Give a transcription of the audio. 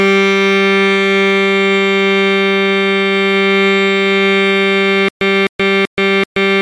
(no speech)